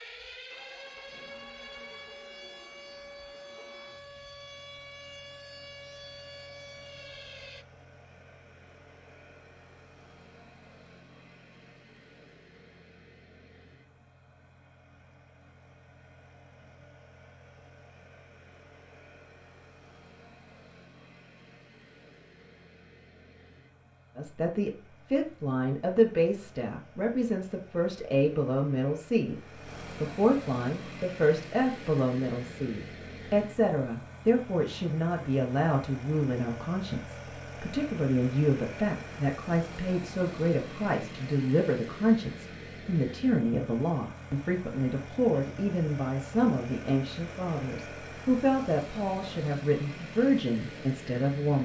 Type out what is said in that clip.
That the fifth line of the bass staff represents the first A below middle C, the fourth line the first F below middle C, etc. Therefore, it should not be allowed to rule in our conscience, particularly in view of the fact that Christ paid so great a price to deliver the conscience from the tyranny of the law, and frequently deplored even by some of the ancient fathers, who felt that Paul should have written virgin instead of woman.